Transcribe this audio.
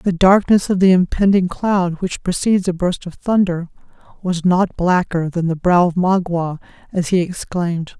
The darkness of the impending cloud which precedes a burst of thunder was not blacker than the brow of Magua as he exclaimed,